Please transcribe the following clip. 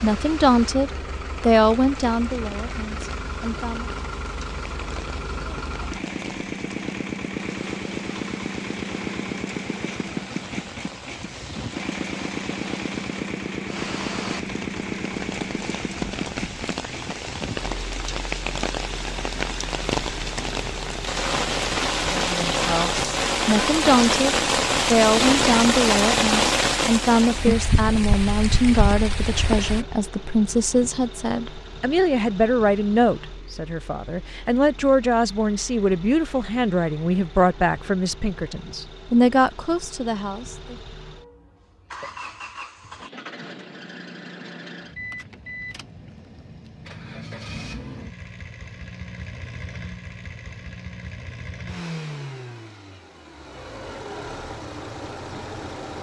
Nothing daunted, they all went down below at once and found Nothing daunted, they all went down below at once and found the fierce animal mounting guard over the treasure, as the princesses had said. Amelia had better write a note, said her father, and let George Osborne see what a beautiful handwriting we have brought back from Miss Pinkerton's. When they got close to the house,